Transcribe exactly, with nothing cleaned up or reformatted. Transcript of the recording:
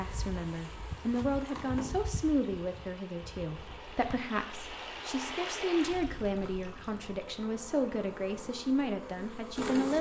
past, remember, and the world had gone so smoothly with her hitherto, that perhaps she scarcely endured calamity or contradiction with so good a grace as she might have done had she been a little